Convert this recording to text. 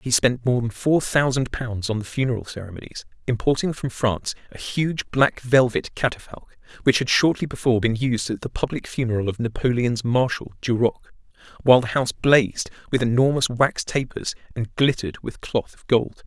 He spent more than £4,000 on the funeral ceremonies, importing from France a huge black velvet catafalque, which had shortly before been used at the public funeral of Napoleon's Marshal Duroc, while the house blazed with enormous wax tapers and glittered with cloth of gold.